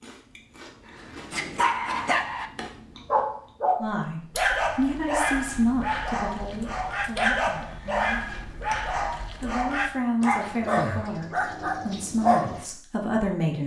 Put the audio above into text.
Why? Need I cease not to behold the low frowns of fairer far, and smiles of other maidens?